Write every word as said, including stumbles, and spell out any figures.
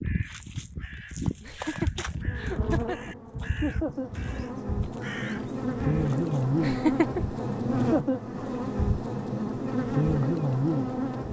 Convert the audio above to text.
(no speech)